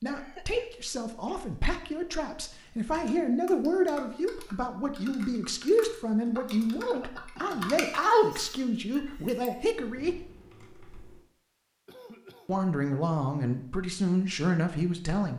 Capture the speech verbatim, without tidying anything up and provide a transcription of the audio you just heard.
Now take yourself off and pack your traps. And if I hear another word out of you about what you'll be excused from and what you won't, I'll, lay, I'll excuse you with a hickory. Wandering along, and pretty soon, sure enough, he was telling.